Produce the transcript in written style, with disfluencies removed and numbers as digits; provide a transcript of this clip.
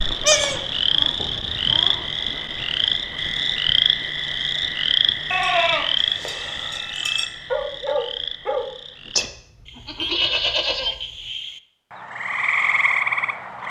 (no speech)